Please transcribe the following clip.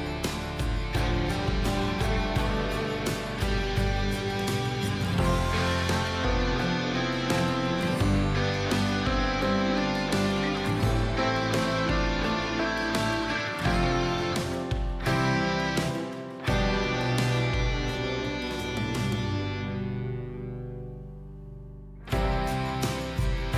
(no speech)